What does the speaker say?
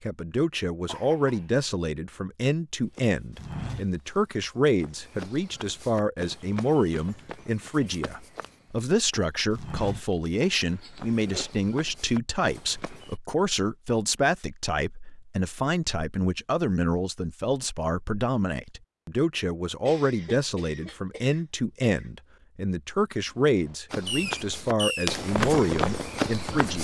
Cappadocia was already desolated from end to end, and the Turkish raids had reached as far as Amorium in Phrygia. Of this structure, called foliation, we may distinguish two types, a coarser feldspathic type and a fine type in which other minerals than feldspar predominate. Cappadocia was already desolated from end to end, and the Turkish raids had reached as far as Amorium in Phrygia.